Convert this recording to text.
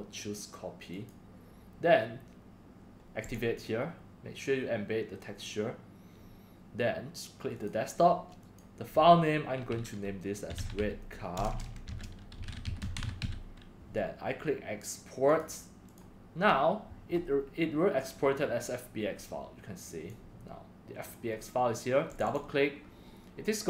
choose copy, then activate here, make sure you embed the texture, then click the desktop. The file name, I'm going to name this as red car. Then I click export. Now it will export it as FBX file. You can see now the FBX file is here. Double click. It is